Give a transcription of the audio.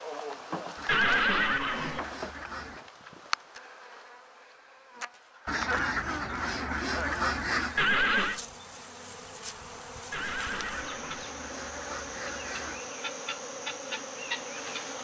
(no speech)